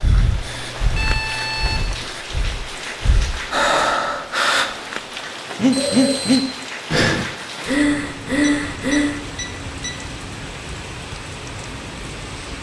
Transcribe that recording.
(no speech)